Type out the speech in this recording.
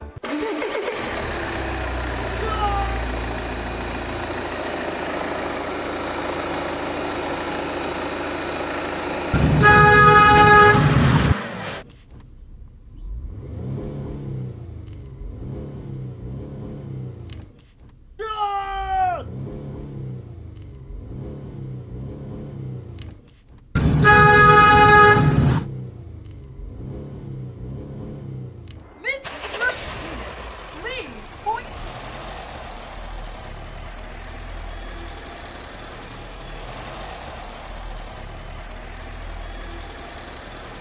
(no speech)